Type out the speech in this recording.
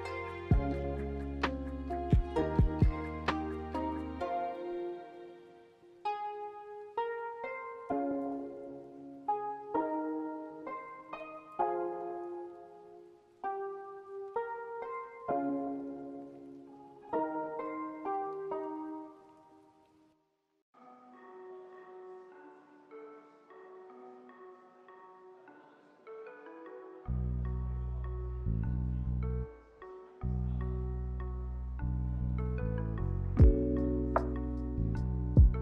(no speech)